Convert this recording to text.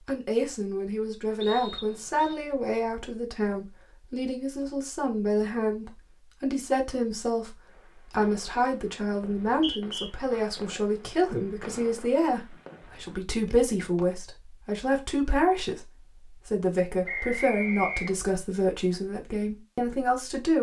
and Aeson when he was driven out went sadly away out of the town, leading his little son by the hand. And he said to himself, I must hide the child in the mountains, or Peleus will surely kill him because he is the heir. I shall be too busy for whist. I shall have 2 parishes, said the vicar, preferring not to discuss the virtues of that game. Anything else to do?